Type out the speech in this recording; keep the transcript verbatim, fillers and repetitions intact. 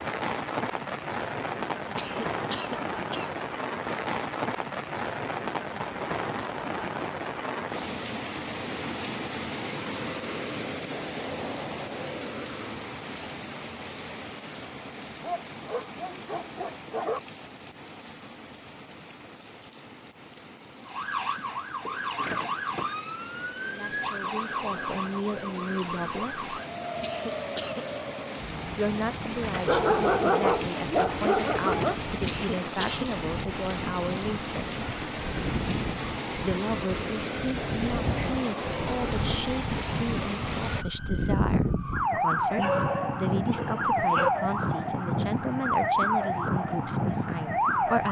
A meal in a new bubble. You're not obliged to eat exactly at the appointed hour. It is even fashionable to go an hour later. The lovers instinct not dreams, all but shades of fear and selfish desire. Concerts, the ladies occupy the front seats and the gentlemen are generally in groups behind or